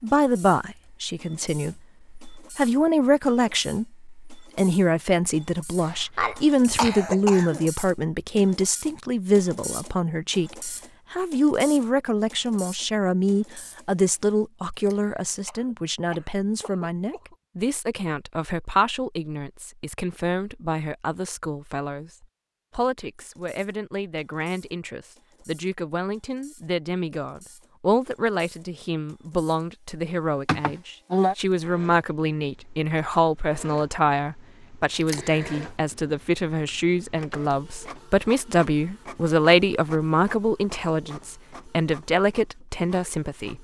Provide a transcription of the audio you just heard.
By the by," she continued, "have you any recollection?" And here I fancied that a blush, even through the gloom of the apartment, became distinctly visible upon her cheek. "Have you any recollection, mon cher ami, of this little ocular assistant which now depends from my neck?" This account of her partial ignorance is confirmed by her other schoolfellows. Politics were evidently their grand interest, the Duke of Wellington their demigod. All that related to him belonged to the heroic age. She was remarkably neat in her whole personal attire, but she was dainty as to the fit of her shoes and gloves. But Miss W was a lady of remarkable intelligence and of delicate, tender sympathy.